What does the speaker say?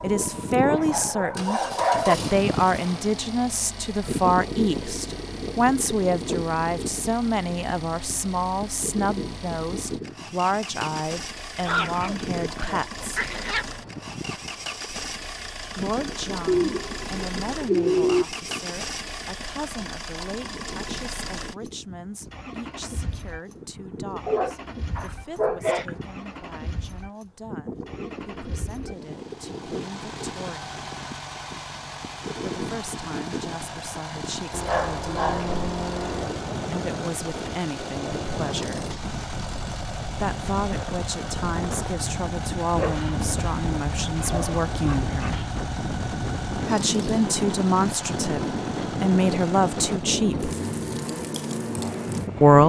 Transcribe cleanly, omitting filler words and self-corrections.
It is fairly certain that they are indigenous to the Far East, whence we have derived so many of our small, snub-nosed, large-eyed, and long-haired pets. Lord John and another naval officer, a cousin of the late Duchess of Richmond's, each secured 2 dogs. The 5th was taken by General Dunn, who presented it to Queen Victoria. For the first time, Jasper saw her cheeks color deeply, and it was with anything but pleasure. That thought which at times gives trouble to all women of strong emotions was working in her. Had she been too demonstrative and made her love too cheap?